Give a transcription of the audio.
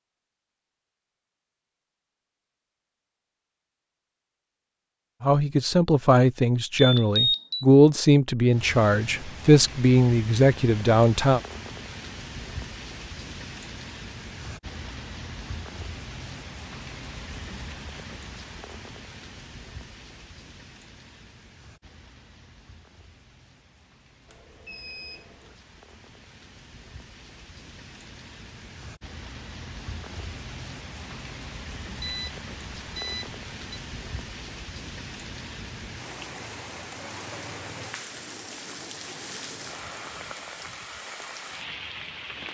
How he could simplify things generally. Gould seemed to be in charge, Fisk being the executive downtown.